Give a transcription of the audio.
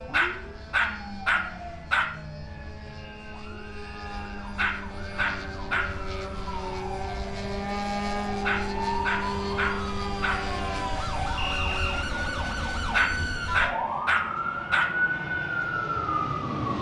(no speech)